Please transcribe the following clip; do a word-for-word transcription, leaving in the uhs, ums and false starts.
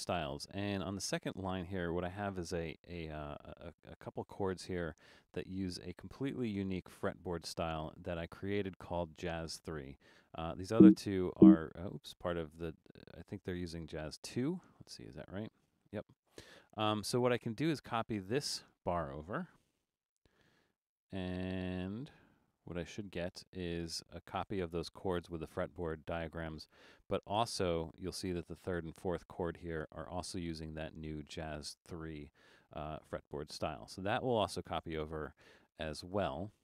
styles. And on the second line here, what I have is a, a, uh, a, a couple chords here that use a completely unique fretboard style that I created called Jazz three. Uh, these other two are, oops, part of the, I think they're using Jazz two. Let's see, is that right? Yep. Um, so what I can do is copy this bar over, and what I should get is a copy of those chords with the fretboard diagrams, but also you'll see that the third and fourth chord here are also using that new Jazz three uh, fretboard style. So that will also copy over as well.